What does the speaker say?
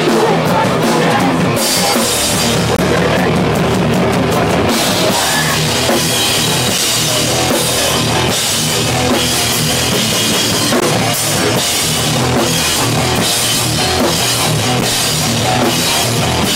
(no speech)